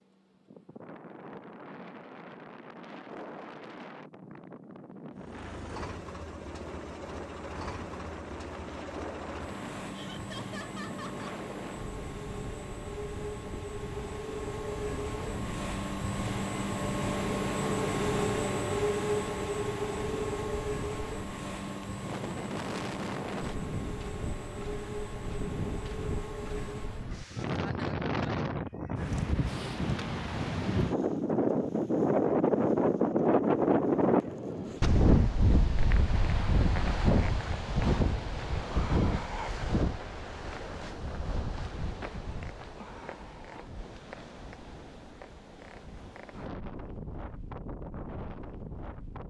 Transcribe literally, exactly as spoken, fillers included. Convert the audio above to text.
(no speech)